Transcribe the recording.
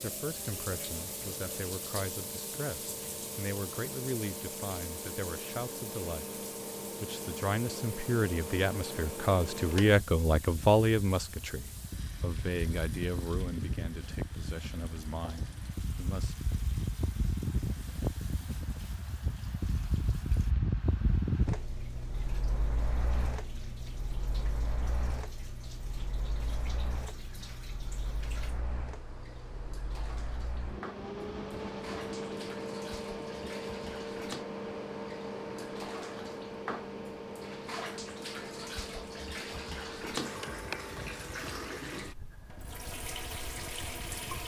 Their first impression was that they were cries of distress, and they were greatly relieved to find that there were shouts of delight, which the dryness and purity of the atmosphere caused to re-echo like a volley of musketry. A vague idea of ruin began to take possession of his mind. He must